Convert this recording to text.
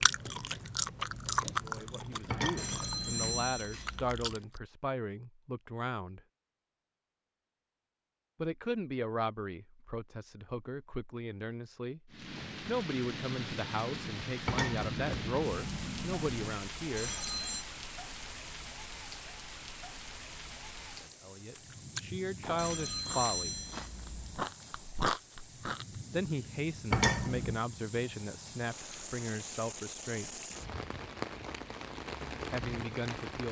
boy what he was doing, and the latter, startled and perspiring, looked round. "But it couldn't be a robbery," protested Hooker quickly and earnestly. "Nobody would come into the house and take money out of that drawer. Nobody around here," said Elliott. "Sheer childish folly." Then he hastened to make an observation that snapped Springer's self-restraint. Having begun to feel